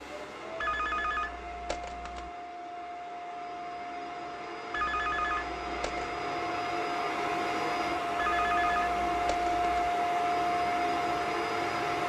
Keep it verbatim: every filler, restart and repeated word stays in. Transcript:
(no speech)